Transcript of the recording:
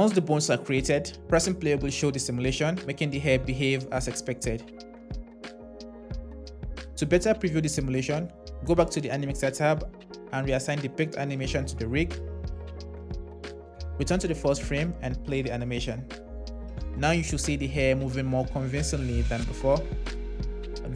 Once the bones are created, pressing play will show the simulation, making the hair behave as expected. To better preview the simulation, go back to the Animixer tab and reassign the picked animation to the rig. Return to the first frame and play the animation. Now you should see the hair moving more convincingly than before.